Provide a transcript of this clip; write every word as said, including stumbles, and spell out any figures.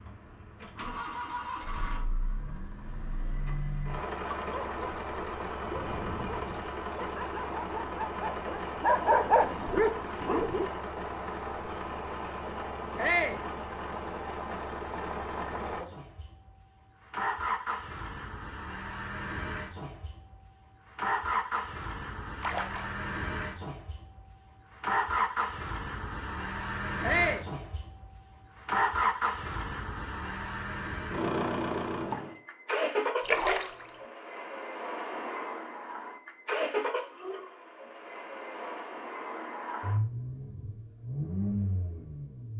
(no speech)